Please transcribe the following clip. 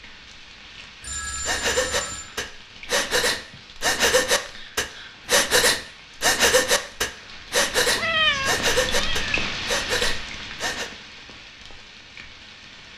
(no speech)